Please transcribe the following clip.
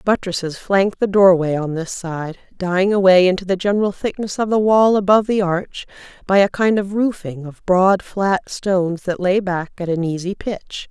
Buttresses flank the doorway on this side, dying away into the general thickness of the wall above the arch by a kind of roofing of broad, flat stones that lay back at an easy pitch.